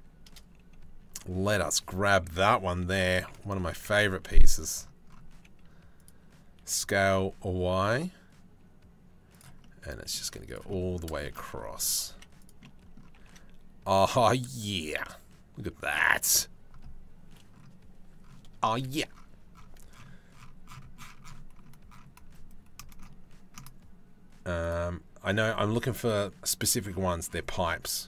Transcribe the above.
Let us grab that one there. One of my favorite pieces. Scale Y. And it's just going to go all the way across. Oh, yeah. Look at that. Oh, yeah. I know I'm looking for specific ones. They're pipes.